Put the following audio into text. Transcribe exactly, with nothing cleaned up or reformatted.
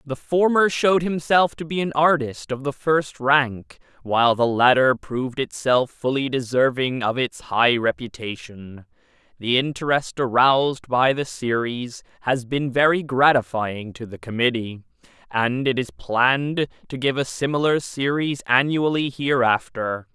The former showed himself to be an artist of the first rank, while the latter proved itself fully deserving of its high reputation. The interest aroused by the series has been very gratifying to the committee, and it is planned to give a similar series annually hereafter.